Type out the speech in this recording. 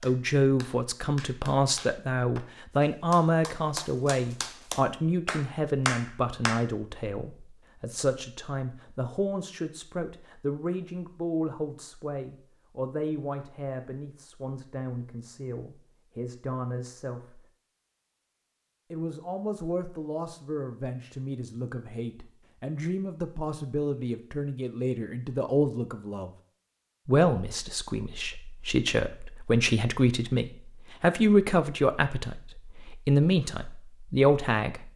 O Jove, what's come to pass that thou, thine armour cast away, art mute in heaven and but an idle tale? At such a time the horns should sprout, the raging bull hold sway, or they white hair beneath swan's down conceal his Dana's self. It was almost worth the loss of her revenge to meet his look of hate, and dream of the possibility of turning it later into the old look of love. Well, Mr. Squeamish, she chirped when she had greeted me, have you recovered your appetite? In the meantime, the old hag